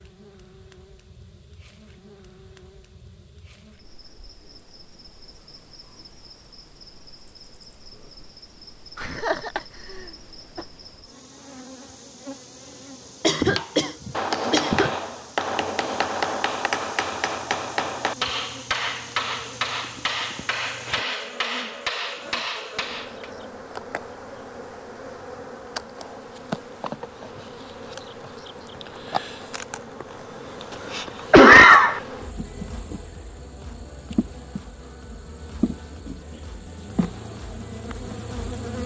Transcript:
(no speech)